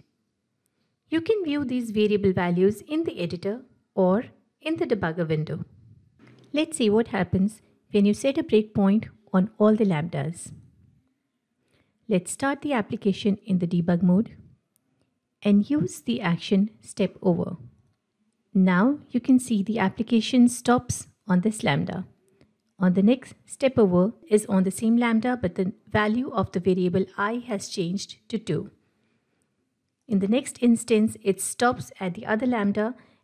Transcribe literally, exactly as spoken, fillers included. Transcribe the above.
You can view these variable values in the editor or in the debugger window. Let's see what happens when you set a breakpoint on all the lambdas. Let's start the application in the debug mode and use the action step over. Now you can see the application stops on this lambda. On the next step over is on the same lambda, but the value of the variable I has changed to two. In the next instance, it stops at the other lambda